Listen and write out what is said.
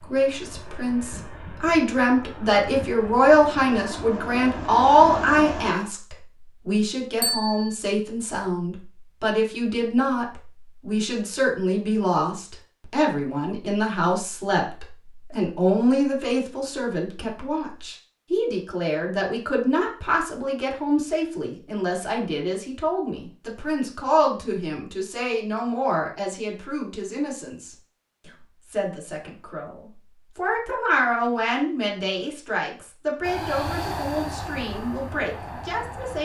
Gracious Prince, I dreamt that if your Royal Highness would grant all I asked, we should get home safe and sound. But if you did not, we should certainly be lost. Everyone in the house slept, and only the faithful servant kept watch. He declared that we could not possibly get home safely unless I did as he told me. The prince called to him to say no more, as he had proved his innocence. Said the second crow, "For tomorrow, when midday strikes, the bridge over the old stream will break just the same